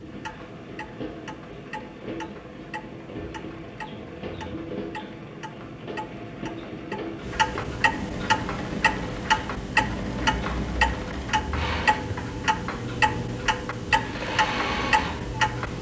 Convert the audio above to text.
(no speech)